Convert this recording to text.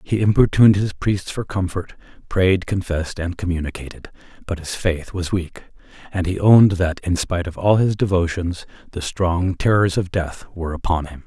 He importuned his priests for comfort, prayed, confessed, and communicated, but his faith was weak, and he owned that, in spite of all his devotions, the strong terrors of death were upon him.